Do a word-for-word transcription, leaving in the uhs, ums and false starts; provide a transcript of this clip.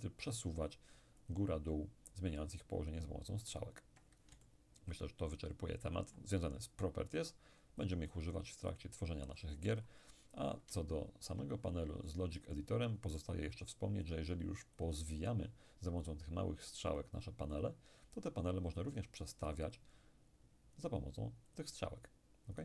przesuwać góra-dół, zmieniając ich położenie z pomocą strzałek. Myślę, że to wyczerpuje temat związany z properties. Będziemy ich używać w trakcie tworzenia naszych gier. A co do samego panelu z Logic Editorem, pozostaje jeszcze wspomnieć, że jeżeli już pozwijamy za pomocą tych małych strzałek nasze panele, to te panele można również przestawiać za pomocą tych strzałek. Okay?